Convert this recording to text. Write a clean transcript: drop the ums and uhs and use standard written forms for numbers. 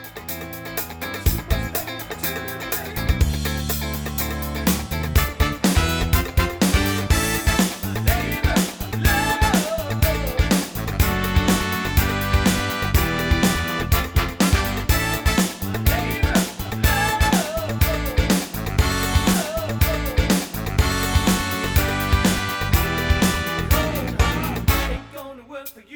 (no speech)